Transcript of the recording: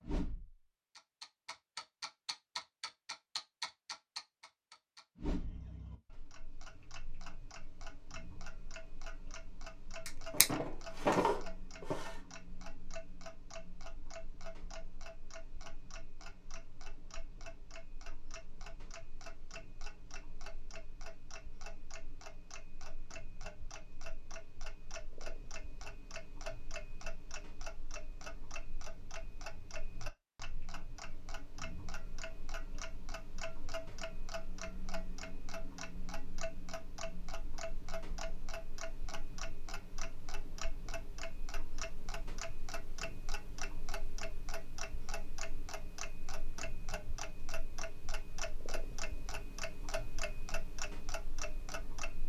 (no speech)